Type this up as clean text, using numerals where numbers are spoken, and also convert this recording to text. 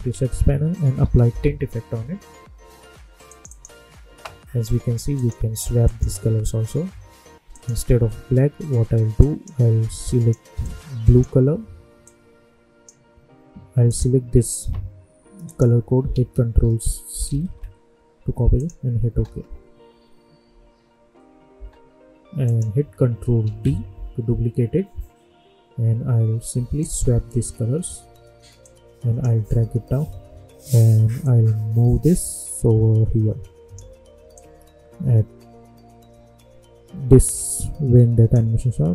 presets panel and apply tint effect on it. As we can see, we can swap these colors also. Instead of black, what I'll do, I'll select blue color. I'll select this color code, hit Ctrl C to copy it and hit OK. And hit Ctrl D to duplicate it, and I'll simply swap these colors and I'll drag it down and I'll move this over here at this when that animation starts.